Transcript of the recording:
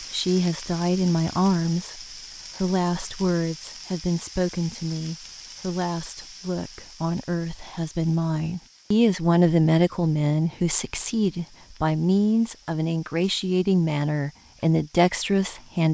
She has died in my arms. Her last words have been spoken to me. Her last look on earth has been mine. He is one of the medical men who succeed by means of an ingratiating manner and the dexterous hand